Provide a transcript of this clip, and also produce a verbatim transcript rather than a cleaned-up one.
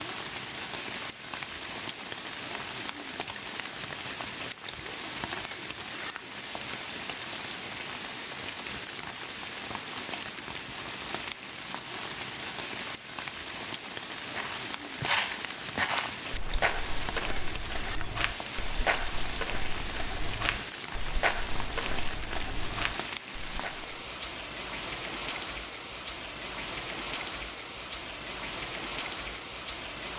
(no speech)